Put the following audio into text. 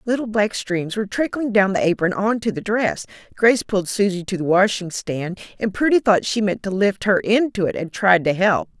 Little black streams were trickling down the apron onto the dress. Grace pulled Susie to the washing stand, and Prudy thought she meant to lift her into it and tried to help.